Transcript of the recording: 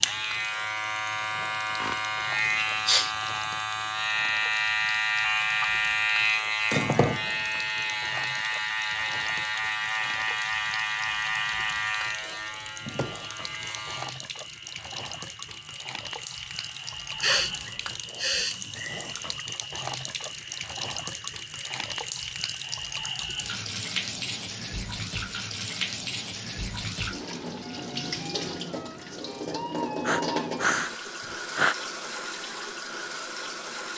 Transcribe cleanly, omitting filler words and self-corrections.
(no speech)